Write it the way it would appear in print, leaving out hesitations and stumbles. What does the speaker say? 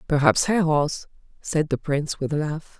"Perhaps hair horse," said the prince with a laugh.